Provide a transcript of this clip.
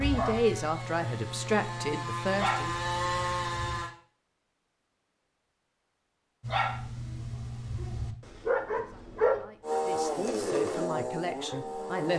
3 days after I had abstracted the first... Like this also from my collection, I left